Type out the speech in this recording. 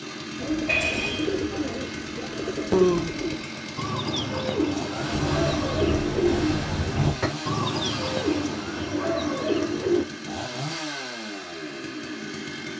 (no speech)